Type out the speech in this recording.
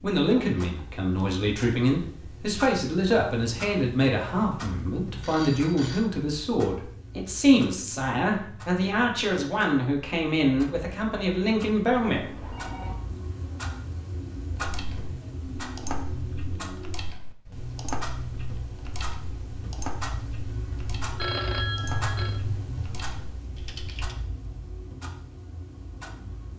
When the Lincoln men come noisily trooping in, his face had lit up and his hand had made a half movement to find the jewelled hilt of his sword. "It seems, sire, that the archer is one who came in with a company of Lincoln bowmen."